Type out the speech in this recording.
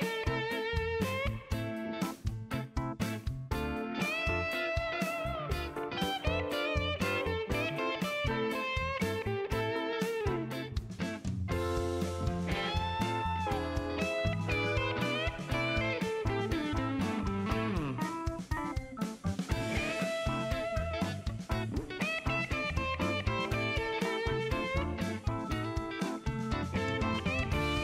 (no speech)